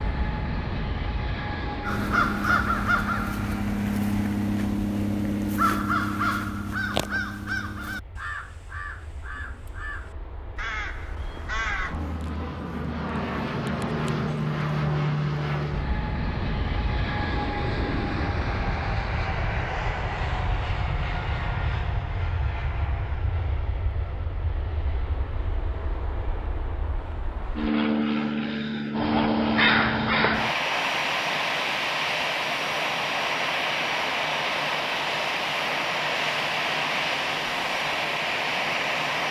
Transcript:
(no speech)